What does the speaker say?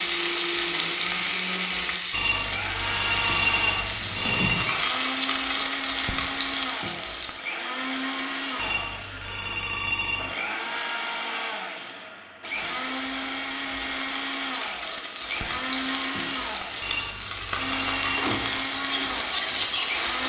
(no speech)